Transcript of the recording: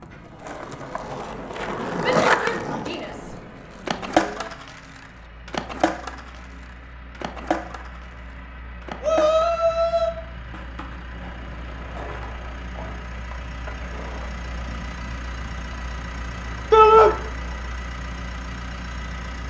Mr. Venus.